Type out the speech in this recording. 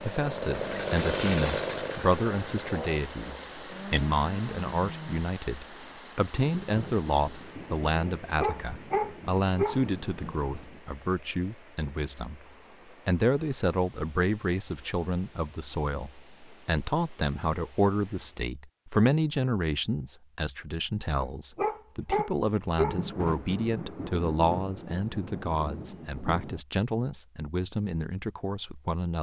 Hephaestus and Athena, brother and sister deities, in mind and art united, obtained as their lot the land of Attica, a land suited to the growth of virtue and wisdom. And there they settled a brave race of children of the soil, and taught them how to order the state. For many generations, as tradition tells, the people of Atlantis were obedient to the laws and to the gods, and practiced gentleness and wisdom in their intercourse with one another.